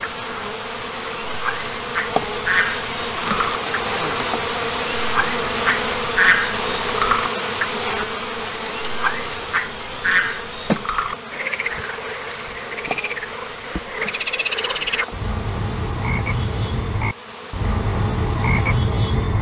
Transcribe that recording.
(no speech)